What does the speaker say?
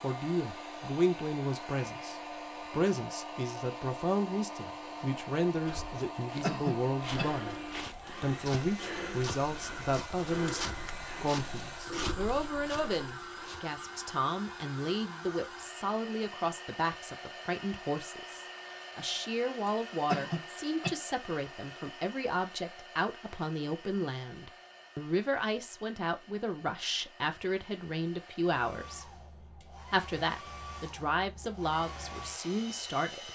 For Dio, Gwynplaine was presence. Presence is that profound mystery which renders the invisible world divine, and from which results that other mystery, confidence. "We're over in Oban," gasped Tom, and laid the whip solidly across the backs of the frightened horses. A sheer wall of water seemed to separate them from every object out upon the open land. The river ice went out with a rush after it had rained a few hours. After that, the drives of logs were soon started.